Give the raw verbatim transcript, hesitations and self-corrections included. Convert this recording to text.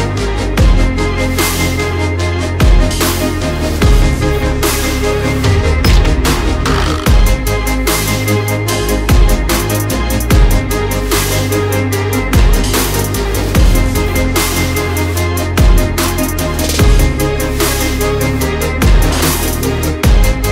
(no speech)